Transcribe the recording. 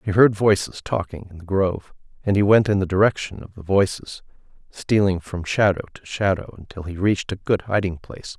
He heard voices talking in the grove, and he went in the direction of the voices, stealing from shadow to shadow until he reached a good hiding place